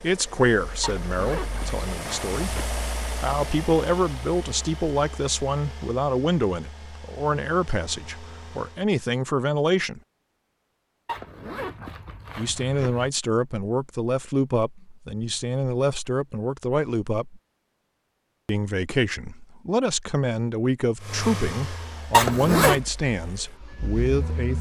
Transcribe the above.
"It's queer," said Merrill, telling me the story. "How people ever built a steeple like this one without a window in it, or an air passage, or anything for ventilation." You stand in the right stirrup and work the left loop up, then you stand in the left stirrup and work the right loop up. Being vacation, let us commend a week of trooping on one-night stands with a